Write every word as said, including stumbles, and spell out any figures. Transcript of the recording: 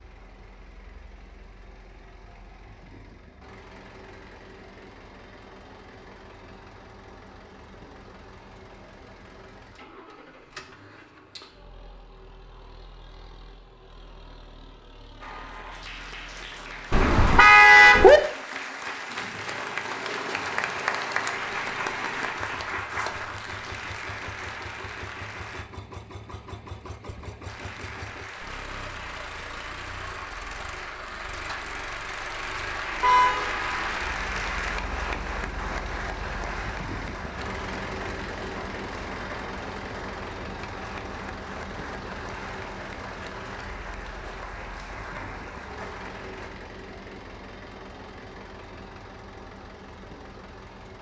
(no speech)